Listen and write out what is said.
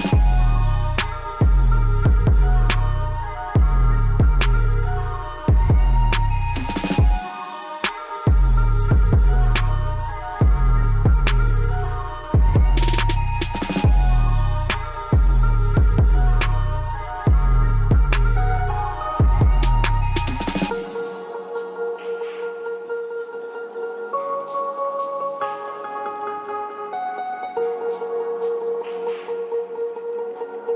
(no speech)